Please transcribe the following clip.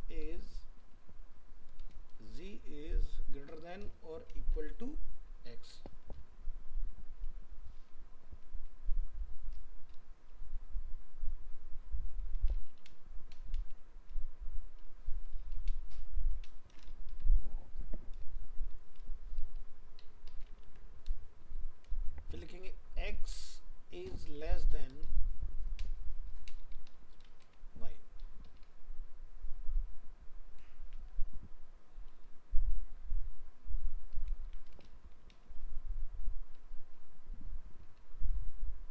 is z is greater than or equal to x. फिर लिखेंगे x is less than y.